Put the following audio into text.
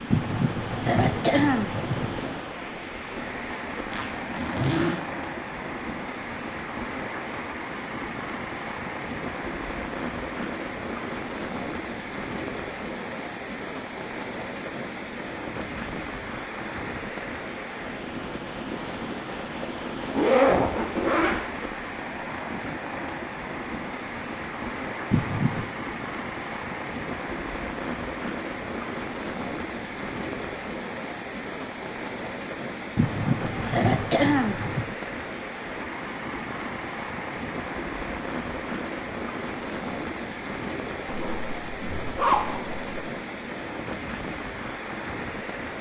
(no speech)